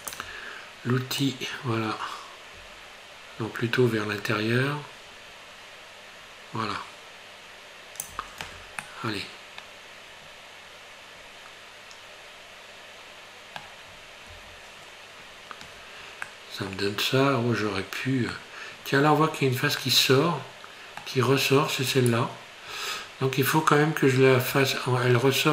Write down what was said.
l'outil, voilà, non plutôt vers l'intérieur, voilà, allez, ça me donne ça. Oh, j'aurais pu, tiens là on voit qu'il y a une face qui sort, qui ressort, c'est celle-là, donc il faut quand même que je la fasse, elle ressort